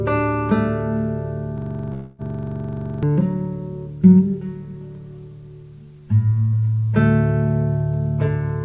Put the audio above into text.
(no speech)